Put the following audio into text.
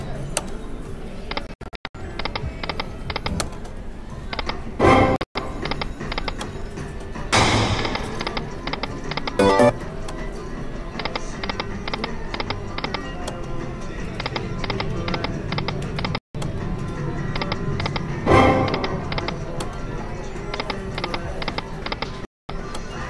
(no speech)